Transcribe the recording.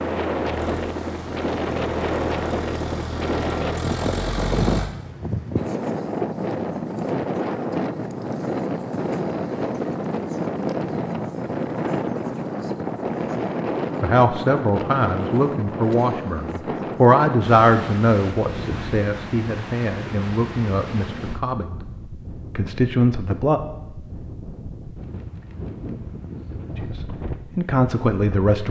The house several times looking for Washburn, for I desired to know what success he had had in looking up Mr. Cobbington. Constituents of the blood, and consequently the restoration